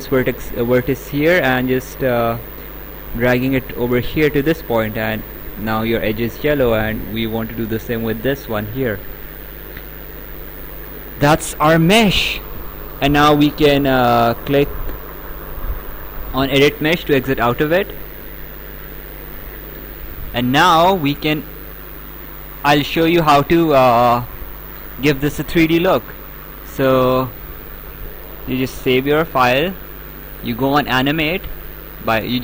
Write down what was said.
vertex here and just dragging it over here to this point, and now your edge is yellow, and we want to do the same with this one here. That's our mesh. And now we can click on edit mesh to exit out of it. And now we can, I'll show you how to give this a 3D look. So you just save your file, you go on animate, you